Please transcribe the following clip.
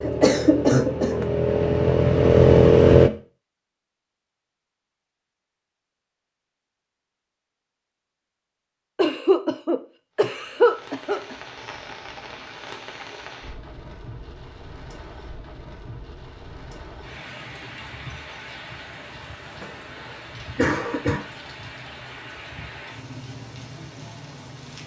(no speech)